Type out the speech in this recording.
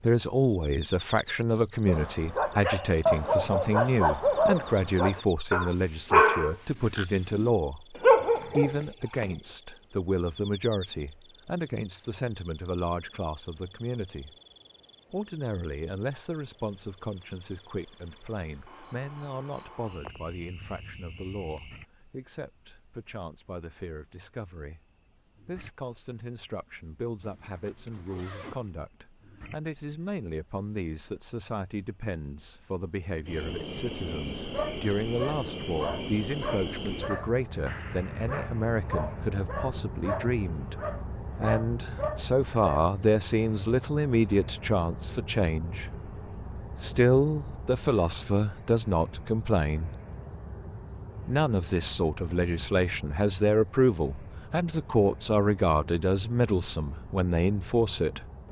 There is always a fraction of a community agitating for something new and gradually forcing the legislature to put it into law, even against the will of the majority and against the sentiment of a large class of the community. Ordinarily, unless the response of conscience is quick and plain, men are not bothered by the infraction of the law, except perchance by the fear of discovery. This constant instruction builds up habits and rules of conduct, and it is mainly upon these that society depends for the behavior of its citizens. During the last war, these encroachments were greater than any American could have possibly dreamed, and so far there seems little immediate chance for change. Still, the philosopher does not complain. None of this sort of legislation has their approval, and the courts are regarded as meddlesome when they enforce it.